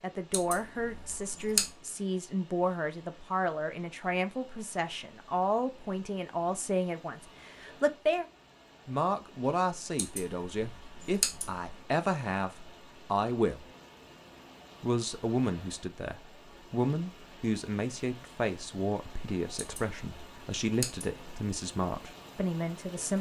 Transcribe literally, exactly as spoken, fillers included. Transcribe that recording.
At the door, her sisters seized and bore her to the parlor in a triumphal procession, all pointing and all saying at once, "Look there!" "Mark what I see, Theodosia. If I ever have, I will." Was a woman who stood there, a woman whose emaciated face wore a piteous expression as she lifted it to Missus March. Accompaniment to the